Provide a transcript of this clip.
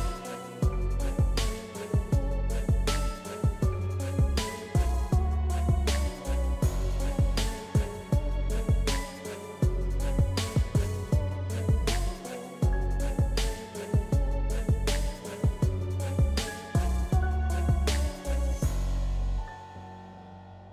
(no speech)